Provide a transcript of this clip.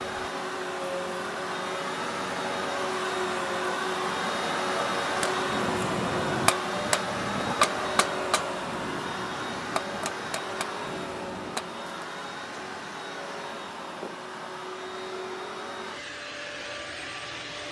(no speech)